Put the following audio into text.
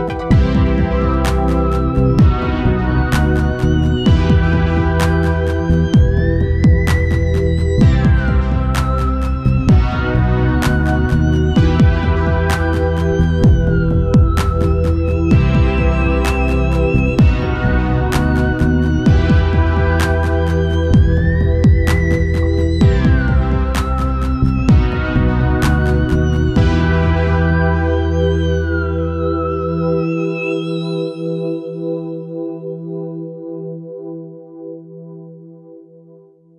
(no speech)